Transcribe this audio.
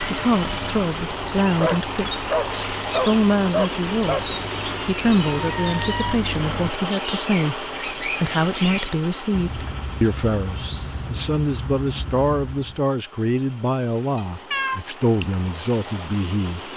His heart throbbed loud and quick. Strong man as he was, he trembled at the anticipation of what he had to say, and how it might be received. Dear Pharaohs, the sun is but a star of the stars created by Allah. Extolled and exalted be He.